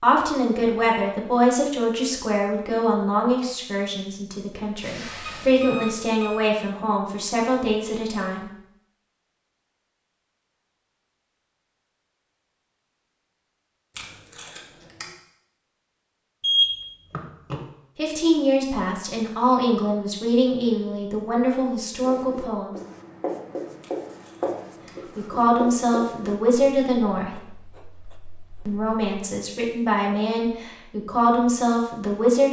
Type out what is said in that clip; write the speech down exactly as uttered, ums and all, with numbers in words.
Often in good weather the boys of George's Square would go on long excursions into the country, frequently staying away from home for several days at a time. Fifteen years passed, and all England was reading eagerly the wonderful historical poems. He called himself the Wizard of the North. And romances written by a man who called himself the Wizard